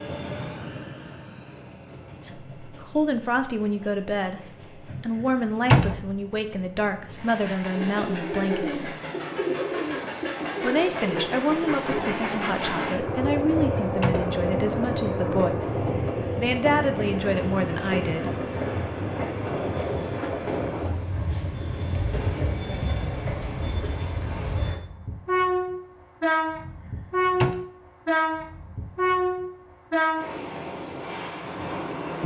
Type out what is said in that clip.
It's cold and frosty when you go to bed, and warm and lifeless when you wake in the dark, smothered under a mountain of blankets. When I had finished, I warmed them up with cookies and hot chocolate, and I really think the men enjoyed it as much as the boys. They undoubtedly enjoyed it more than I did.